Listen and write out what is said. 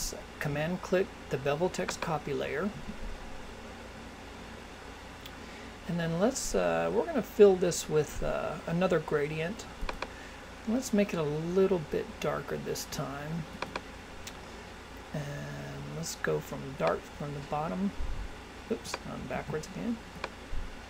command click the bevel text copy layer, and then let's we're going to fill this with another gradient. Let's make it a little bit darker this time, and let's go from dark from the bottom. Oops, I'm backwards again.